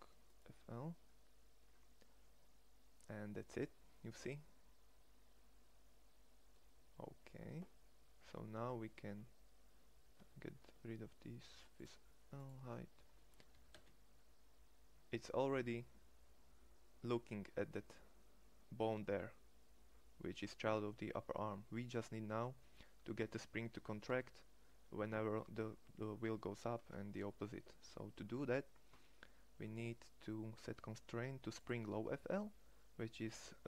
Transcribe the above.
FL, and that's it, you see. Okay, so now we can get rid of this physical height. It's already looking at that bone there, which is child of the upper arm. We just need now to get the spring to contract whenever the wheel goes up and the opposite. So to do that, we need to set constraint to spring low FL, which is